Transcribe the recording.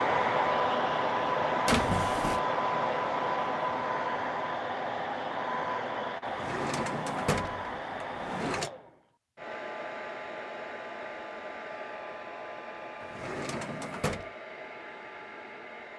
(no speech)